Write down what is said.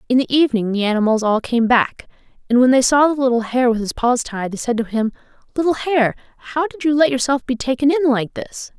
In the evening the animals all came back, and when they saw the little hare with his paws tied, they said to him, "Little hare, how did you let yourself be taken in like this?"